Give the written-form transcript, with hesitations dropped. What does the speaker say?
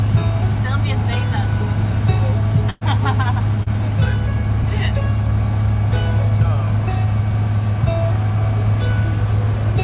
(no speech)